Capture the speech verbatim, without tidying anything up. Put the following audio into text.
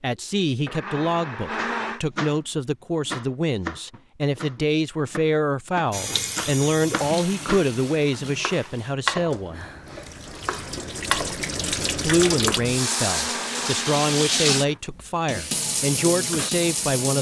At sea, he kept a logbook, took notes of the course of the winds, and if the days were fair or foul, and learned all he could of the ways of a ship and how to sail one. Blew when the rain fell. The straw in which they lay took fire, and George was saved by one of